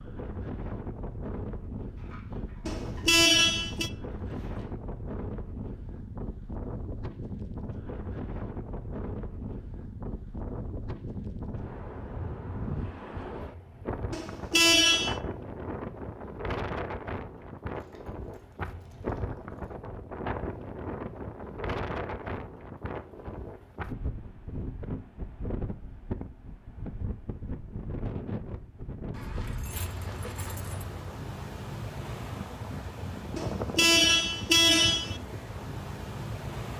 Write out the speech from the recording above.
(no speech)